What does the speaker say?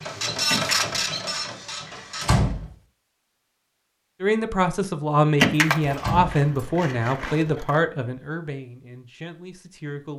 During the process of lawmaking, he had often, before now, played the part of an urbane and gently satirical